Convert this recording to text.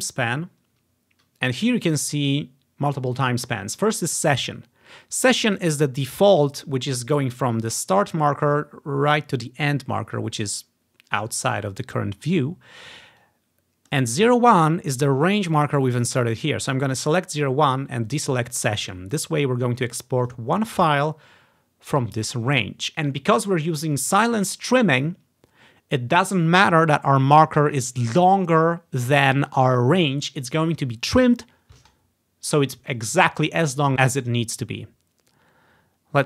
span. And here you can see multiple time spans. First is session. Session is the default, which is going from the start marker right to the end marker, which is outside of the current view. And 01 is the range marker we've inserted here. So I'm going to select 01 and deselect session. This way we're going to export one file from this range. And because we're using silence trimming, it doesn't matter that our marker is longer than our range. It's going to be trimmed so it's exactly as long as it needs to be.